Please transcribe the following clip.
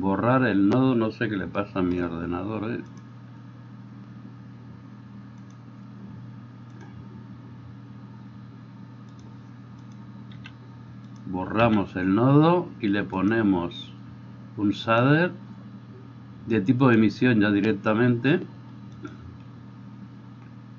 Borrar el nodo, no sé qué le pasa a mi ordenador, Borramos el nodo y le ponemos un shader de tipo de emisión ya directamente.